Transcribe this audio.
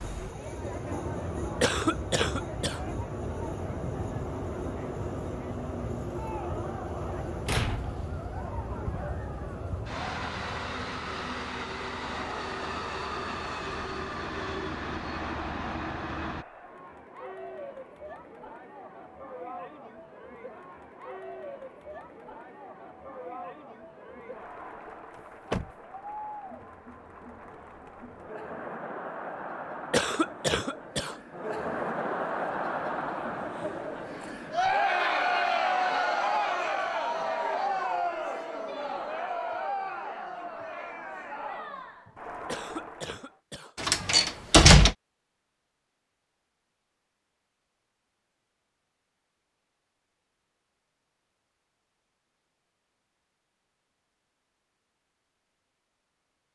(no speech)